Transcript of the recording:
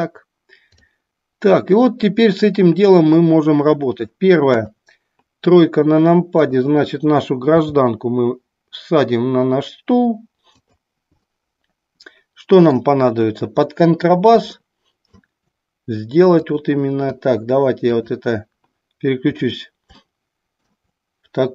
Так, и вот теперь с этим делом мы можем работать. Первое. Тройка на нампаде, значит, нашу гражданку мы всадим на наш стул. Что нам понадобится? Под контрабас сделать вот именно так. Давайте я вот это переключусь